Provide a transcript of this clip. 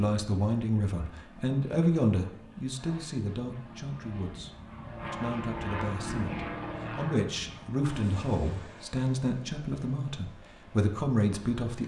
lies the winding river, and over yonder you still see the dark Chantry woods, which mount up to the bare summit, on which, roofed and whole, stands that chapel of the Martyr, where the comrades beat off the